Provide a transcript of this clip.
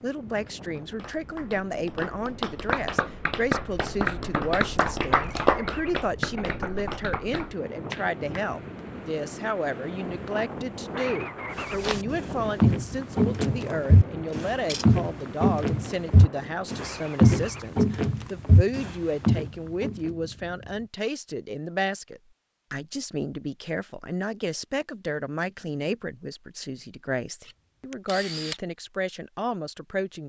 Little black streams were trickling down the apron onto the dress. Grace pulled Susie to the washing stand, and Prudy thought she meant to lift her into it and tried to help. This, however, you neglected to do, for when you had fallen insensible to the earth, and Yoletta had called the dog and sent it to the house to summon assistance, the food you had taken with you was found untasted in the basket. "I just mean to be careful and not get a speck of dirt on my clean apron," whispered Susie to Grace. She regarded me with an expression almost approaching